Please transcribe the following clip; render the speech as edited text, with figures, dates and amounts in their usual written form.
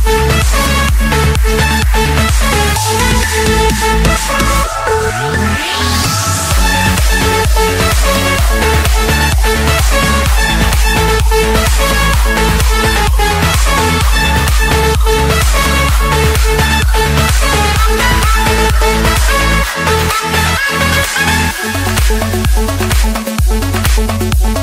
(no speech)